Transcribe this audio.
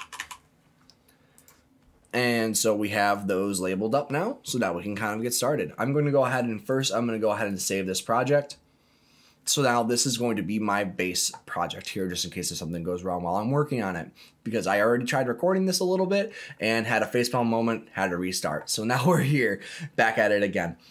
And so we have those labeled up now, so now we can kind of get started. I'm going to go ahead and first I'm going to go ahead and save this project. So now this is going to be my base project here, just in case if something goes wrong while I'm working on it, because I already tried recording this a little bit and had a facepalm moment, had to restart. So now we're here back at it again.